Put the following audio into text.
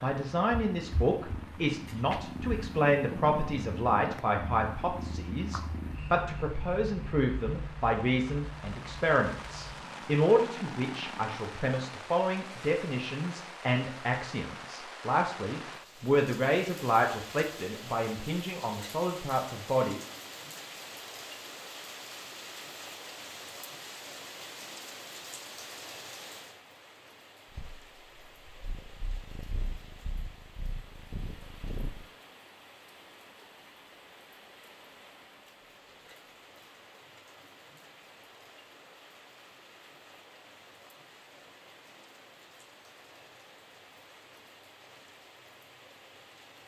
My design in this book is not to explain the properties of light by hypotheses, but to propose and prove them by reason and experiments, in order to which I shall premise the following definitions and axioms. Lastly, were the rays of light reflected by impinging on the solid parts of bodies,